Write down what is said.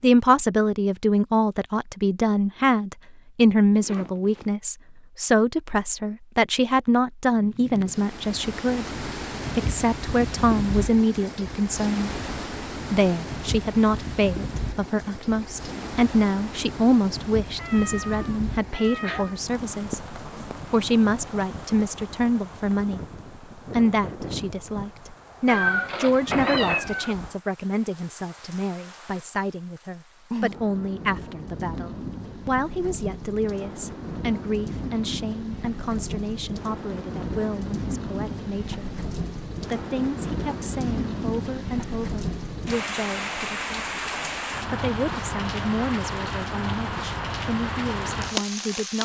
The impossibility of doing all that ought to be done had, in her miserable weakness, so depressed her that she had not done even as much as she could, except where Tom was immediately concerned. There she had not failed of her utmost, and now she almost wished Mrs. Redmond had paid her for her services, for she must write to Mr. Turnbull for money, and that she disliked. Now, George never lost a chance of recommending himself to Mary by siding with her, but only after the battle. While he was yet delirious, and grief and shame and consternation operated at will on his poetic nature, the things he kept saying over and over were very pitiful, but they would have sounded more miserable by much in the ears of one who did not